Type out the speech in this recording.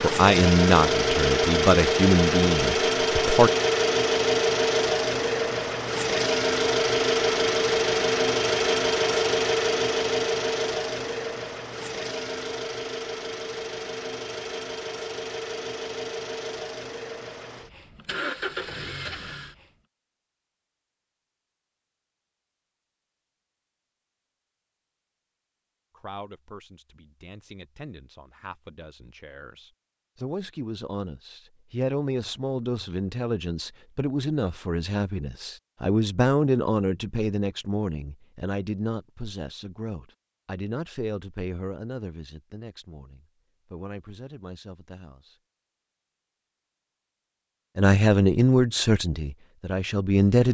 For I am not eternity, but a human being, apart. Crowd of persons to be dancing attendance on half a dozen chairs. Zawadzki was honest. He had only a small dose of intelligence, but it was enough for his happiness. I was bound in honor to pay the next morning, and I did not possess a groat. I did not fail to pay her another visit the next morning, but when I presented myself at the house, and I have an inward certainty that I shall be indebted